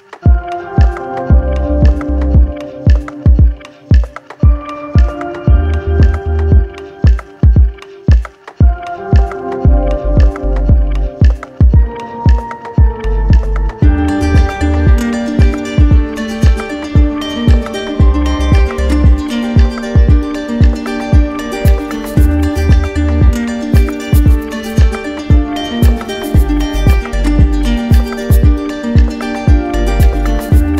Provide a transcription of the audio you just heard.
(no speech)